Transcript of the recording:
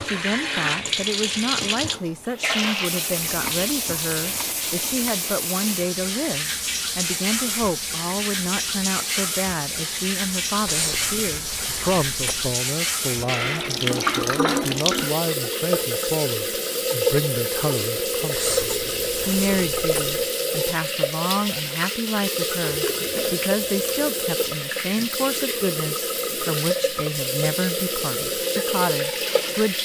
She then thought that it was not likely such things would have been got ready for her if she had but one day to live, and began to hope all would not turn out so bad as she and her father had feared. The crumbs of farmers for lions, therefore, do not widen safely forward and bring their color into contrast. He married Judy and passed a long and happy life with her, because they still kept in the same course of goodness from which they had never departed. The cottage, who had